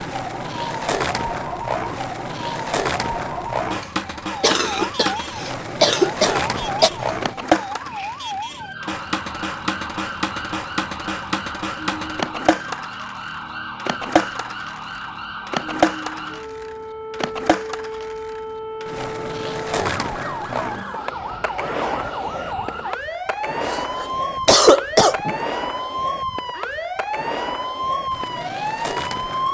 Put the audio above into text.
(no speech)